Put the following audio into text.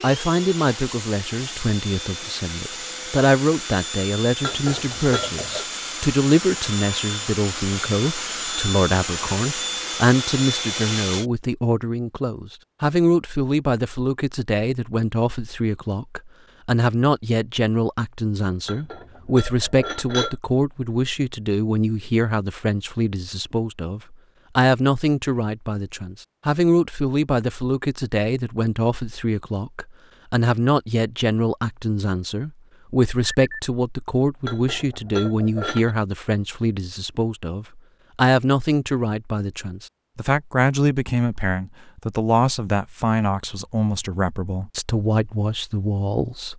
I find in my book of letters, 20th of December, that I wrote that day a letter to Mr. Burgess, to deliver to Messrs. Biddulph & Co., to Lord Abercorn, and to Mr. Durno, with the order enclosed. Having wrote fully by the felucca today that went off at 3 o'clock, and have not yet General Acton's answer, with respect to what the court would wish you to do when you hear how the French fleet is disposed of, I have nothing to write by the trans. Having wrote fully by the felucca today that went off at 3 o'clock, and have not yet General Acton's answer, with respect to what the court would wish you to do when you hear how the French fleet is disposed of, I have nothing to write by the trans. The fact gradually became apparent that the loss of that fine ox was almost irreparable. To whitewash the walls,